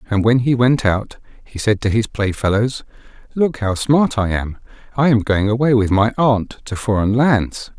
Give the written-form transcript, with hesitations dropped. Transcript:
And when he went out, he said to his playfellows, "Look how smart I am. I am going away with my aunt to foreign lands."